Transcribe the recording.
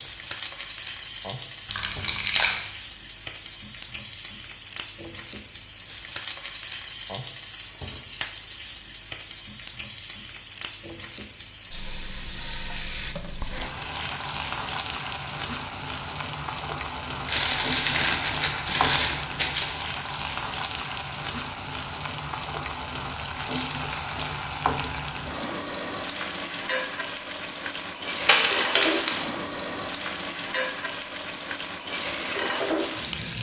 (no speech)